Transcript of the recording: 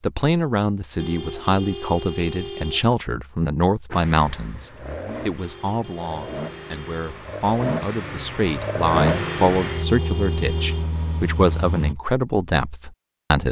The plain around the city was highly cultivated and sheltered from the north by mountains. It was oblong, and where falling out of the straight line followed the circular ditch, which was of an incredible depth.